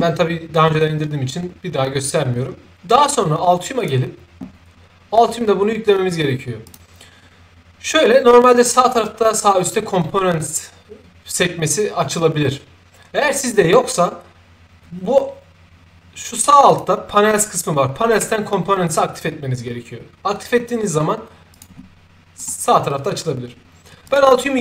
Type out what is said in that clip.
Ben tabii daha önceden indirdiğim için bir daha göstermiyorum. Daha sonra Altium'a gelip Altium'da bunu yüklememiz gerekiyor. Şöyle normalde sağ tarafta sağ üstte Components sekmesi açılabilir. Eğer sizde yoksa şu sağ altta Panels kısmı var. Panels'ten Components'i aktif etmeniz gerekiyor. Aktif ettiğiniz zaman sağ tarafta açılabilir. Ben Altium'u